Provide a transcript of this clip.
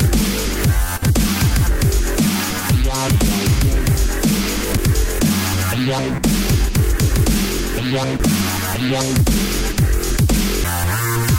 (no speech)